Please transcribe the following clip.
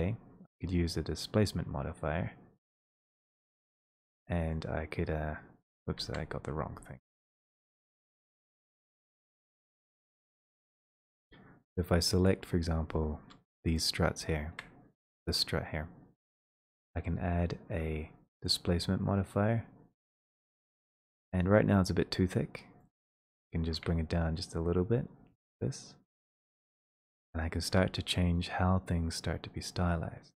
I could use the displacement modifier, and I could whoops, I got the wrong thing. If I select, for example, these struts here, this strut here, I can add a displacement modifier, and right now it's a bit too thick. I can just bring it down just a little bit, this, and I can start to change how things start to be stylized.